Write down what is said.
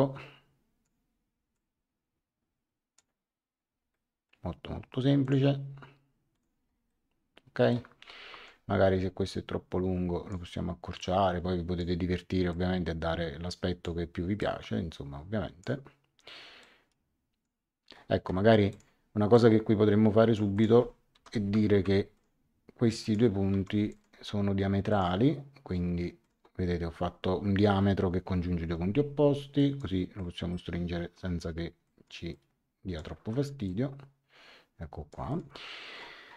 molto semplice. Ok, magari se questo è troppo lungo lo possiamo accorciare, poi vi potete divertire ovviamente a dare l'aspetto che più vi piace, insomma, ovviamente. Ecco, magari una cosa che qui potremmo fare subito è dire che questi due punti sono diametrali, quindi vedete ho fatto un diametro che congiunge due punti opposti, così lo possiamo stringere senza che ci dia troppo fastidio. Ecco qua.